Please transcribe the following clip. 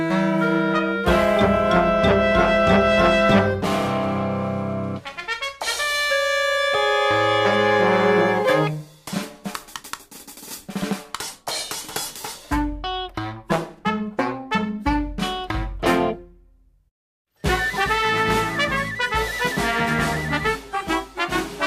(no speech)